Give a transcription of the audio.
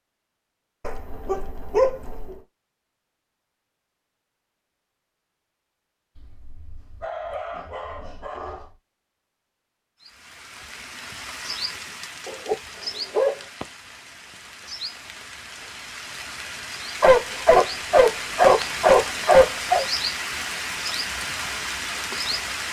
(no speech)